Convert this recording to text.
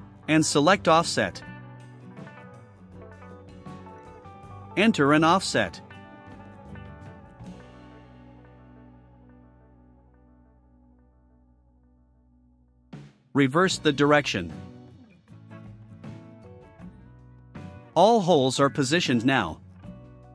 and select Offset. Enter an offset. Reverse the direction. All holes are positioned now.